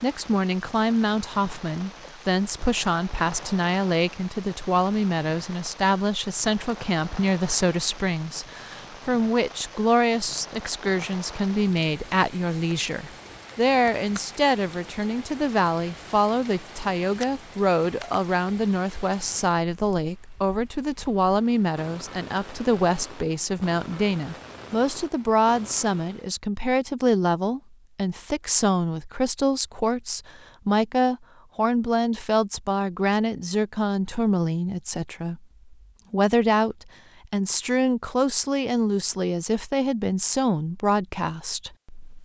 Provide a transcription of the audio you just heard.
Next morning climb Mount Hoffman, thence push on past Tenaya Lake into the Tuolumne Meadows and establish a central camp near the Soda Springs, from which glorious excursions can be made at your leisure. There, instead of returning to the valley, follow the Tioga Road around the northwest side of the lake, over to the Tuolumne Meadows, and up to the west base of Mount Dana. Most of the broad summit is comparatively level and thick sown with crystals, quartz, mica, hornblende, feldspar, granite, zircon, tourmaline, etc., weathered out and strewn closely and loosely as if they had been sown broadcast.